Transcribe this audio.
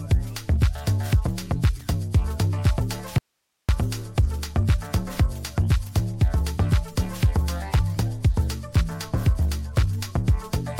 (no speech)